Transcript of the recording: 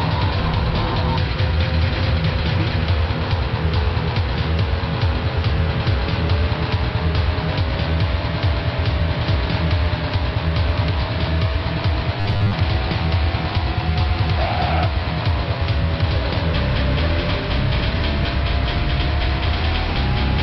(no speech)